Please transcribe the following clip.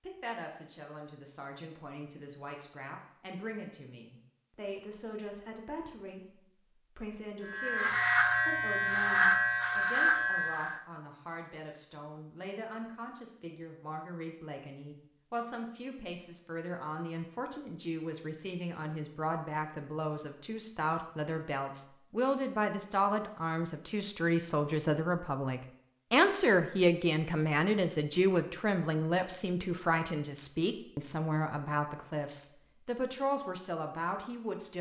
"Pick that up," said Chauvelin to the sergeant, pointing to this white scrap, "and bring it to me." "They the soldiers at the battery?" Prince Andrew queried. "What old man?" Against a rock, on a hard bed of stone, lay the unconscious figure of Marguerite Blakeney, while some few paces further on the unfortunate Jew was receiving on his broad back the blows of two stout leather belts, wielded by the stolid arms of two sturdy soldiers of the Republic. "Answer!" he again commanded, as the Jew with trembling lips seemed too frightened to speak. Somewhere about the cliffs. The patrols were still about. He would still